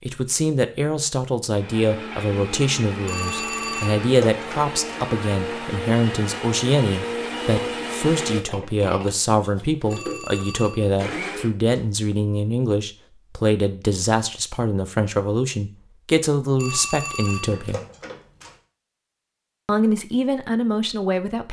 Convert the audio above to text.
It would seem that Aristotle's idea of a rotation of rulers, an idea that crops up again in Harrington's Oceania, that first utopia of the sovereign people, a utopia that, through Danton's reading in English, played a disastrous part in the French Revolution, gets a little respect in utopia. In this even, unemotional way without